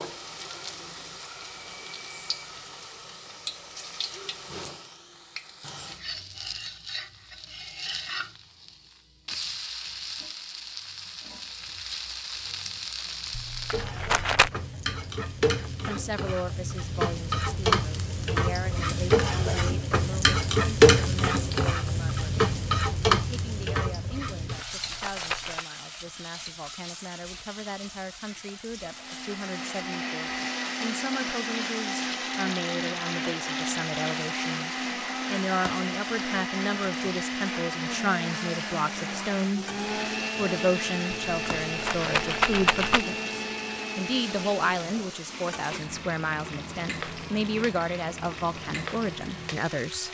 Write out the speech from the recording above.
From several orifices volumes of steam rose into the air and invaded Adelaide at a moment of a massive boiling magma. Taking the area of England at 50,000 square miles, this massive volcanic matter would cover that entire country to a depth of 274 feet. In summer, pilgrimages are made around the base of the summit elevation, and there are on the upward path a number of Buddhist temples and shrines made of blocks of stone for devotion, shelter, and storage of food for pilgrims. Indeed, the whole island, which is 4,000 square miles in extent, may be regarded as of volcanic origin. In others,